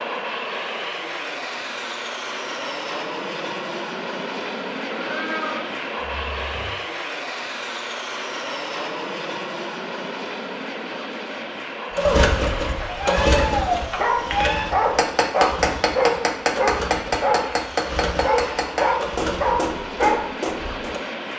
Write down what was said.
(no speech)